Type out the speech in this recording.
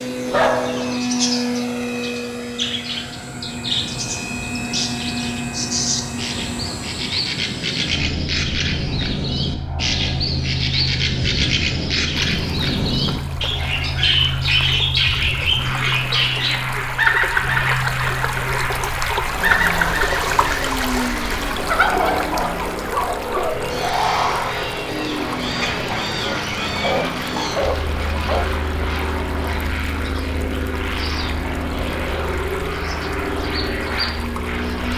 (no speech)